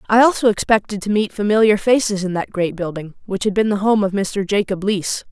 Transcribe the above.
I also expected to meet familiar faces in that great building, which had been the home of Mr. Jacob Leese.